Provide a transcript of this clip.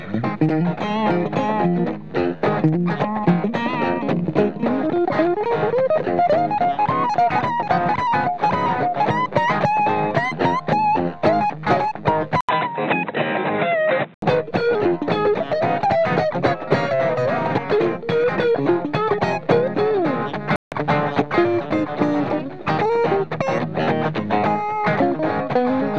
(no speech)